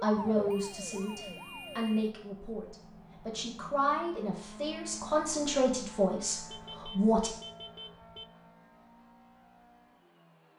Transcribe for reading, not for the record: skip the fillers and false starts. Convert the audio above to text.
I rose to salute him and make report, but she cried in a fierce, concentrated voice, "What